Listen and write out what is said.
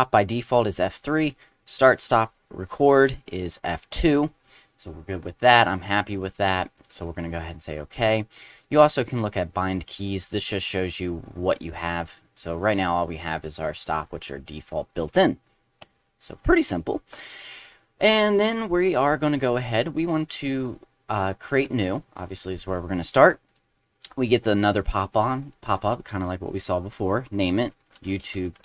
by default is F3. Start, stop, record is F2. So we're good with that. I'm happy with that. So we're going to go ahead and say OK. You also can look at bind keys. This just shows you what you have. So right now all we have is our stop, which are default built in. So pretty simple. And then we are going to go ahead. We want to create new. Obviously is where we're going to start. We get another pop-up, kind of like what we saw before. Name it YouTube